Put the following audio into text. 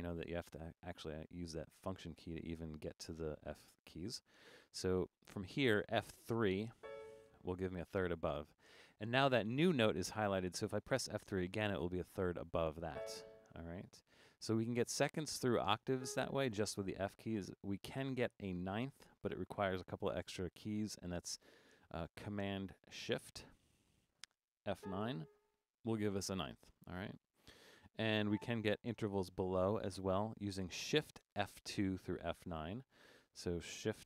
you know that you have to actually use that function key to even get to the F keys. So from here, F3 will give me a third above. And now that new note is highlighted, so if I press F3 again, it will be a third above that. All right. So we can get seconds through octaves that way, just with the F keys. We can get a ninth, but it requires a couple of extra keys, and that's Command Shift F9 will give us a ninth. All right. And we can get intervals below as well using Shift F2 through F9. So Shift